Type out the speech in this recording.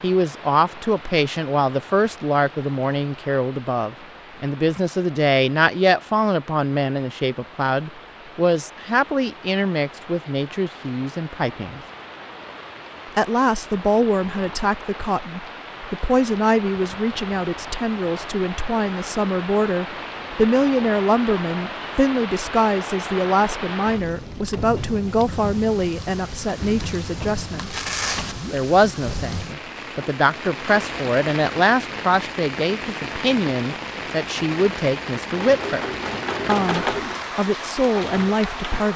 He was off to a patient while the first lark of the morning caroled above, and the business of the day, not yet fallen upon men in the shape of cloud, was happily intermixed with nature's hues and pipings. At last the bollworm had attacked the cotton. The poison ivy was reaching out its tendrils to entwine the summer border. The millionaire lumberman, thinly disguised as the Alaskan miner, was about to engulf our Millie and upset nature's adjustment. There was no sound, but the doctor pressed for it, and at last Crossjay gave his opinion that she would take Mr. Whitford. Of its soul and life departed.